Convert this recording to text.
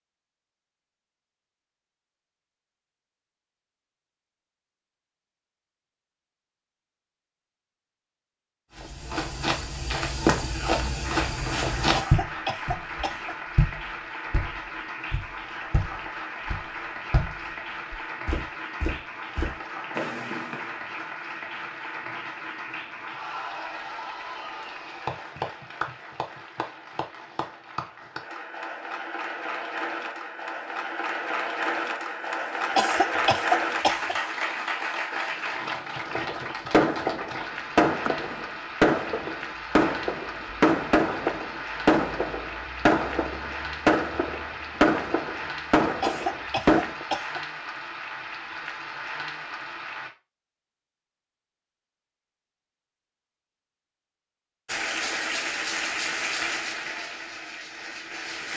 (no speech)